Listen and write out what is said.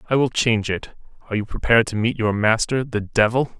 I will change it. Are you prepared to meet your master, the devil?